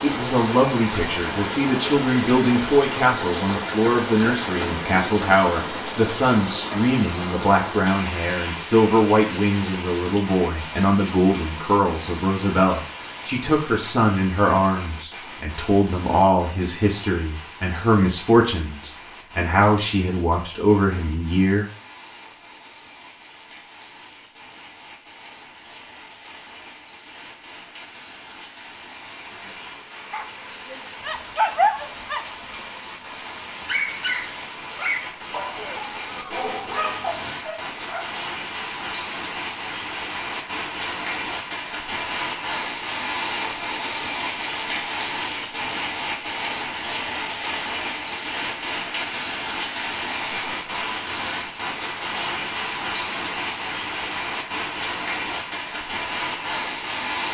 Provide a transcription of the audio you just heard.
It was a lovely picture to see the children building toy castles on the floor of the nursery in the castle tower, the sun streaming on the black-brown hair and silver-white wings of the little boy and on the golden curls of Rosabella. She took her son in her arms and told them all his history and her misfortunes and how she had watched over him year